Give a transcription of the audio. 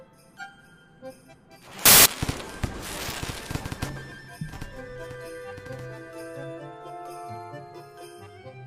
(no speech)